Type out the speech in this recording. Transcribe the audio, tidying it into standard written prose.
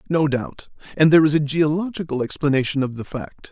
No doubt, and there is a geological explanation of the fact.